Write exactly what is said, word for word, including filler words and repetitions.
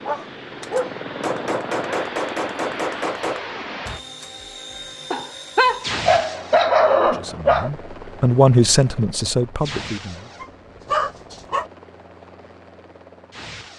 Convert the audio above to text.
And one whose sentiments are so publicly known.